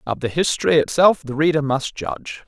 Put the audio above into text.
Of the history itself, the reader must judge.